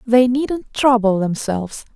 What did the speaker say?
They needn't trouble themselves.